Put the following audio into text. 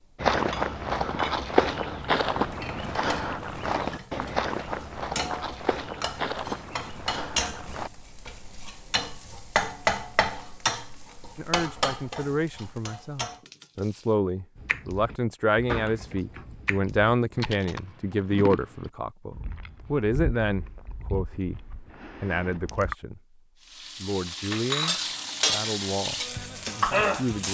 Urged by consideration for myself. Then slowly, reluctance dragging at his feet, he went down the companion to give the order for the cockboat. "What is it, then?" quoth he, and added the question. "Lord Julian?" Battled Wall. Through the